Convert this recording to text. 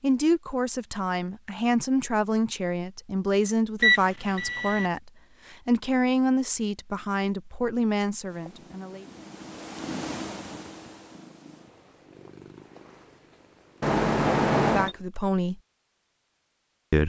In due course of time a handsome travelling chariot, emblazoned with a viscount's coronet, and carrying on the seat behind a portly manservant and a lady. Back of the pony.